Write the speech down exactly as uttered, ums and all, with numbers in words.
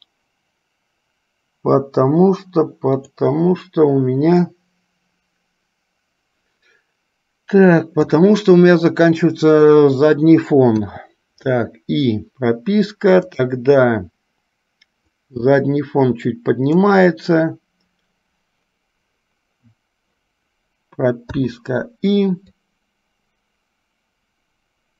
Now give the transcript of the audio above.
Потому что, потому что у меня... Так, потому что у меня заканчивается задний фон. Так, и прописка, тогда задний фон чуть поднимается. Прописка и...